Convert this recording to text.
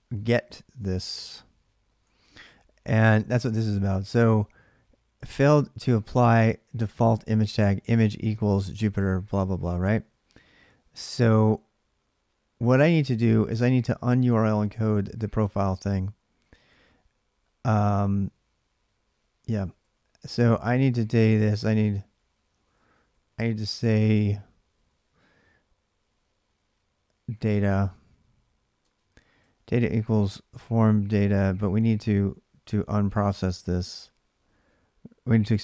get this. And that's what this is about. So failed to apply default image tag, image equals Jupyter, blah, blah, blah, right? So what I need to do is I need to un-URL encode the profile thing. Yeah. So I need to do this. I need to say data equals form data, but we need to unprocess this. We need to